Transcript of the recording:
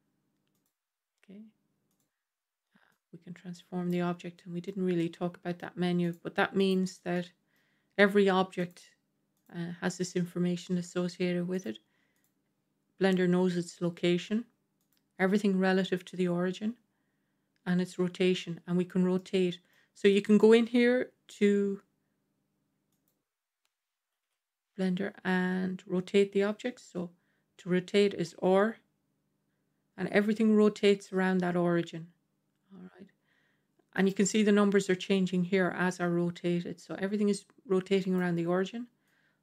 Okay. We can transform the object, and we didn't really talk about that menu, but that means that every object has this information associated with it. Blender knows its location, everything relative to the origin, and its rotation, and we can rotate. So you can go in here to Blender and rotate the object. So to rotate is OR, and everything rotates around that origin. All right. And you can see the numbers are changing here as are rotated. So everything is rotating around the origin.